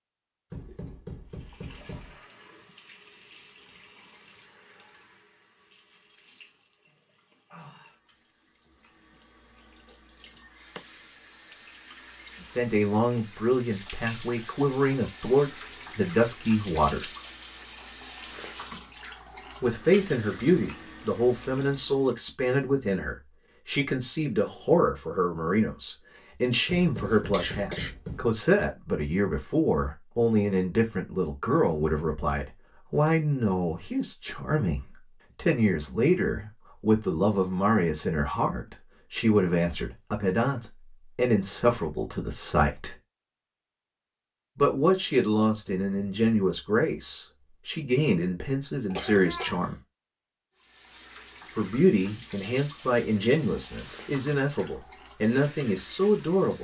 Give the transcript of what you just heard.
Sent a long, brilliant pathway quivering athwart the dusky waters. With faith in her beauty, the whole feminine soul expanded within her. She conceived a horror for her merinos, and shame for her plush hat. Cosette, but a year before, only an indifferent little girl, would have replied, "Why, no, he is charming." 10 years later, with the love of Marius in her heart, she would have answered, "A pedant, and insufferable to the sight." But what she had lost in an ingenuous grace, she gained in pensive and serious charm. For beauty, enhanced by ingenuousness, is ineffable, and nothing is so adorable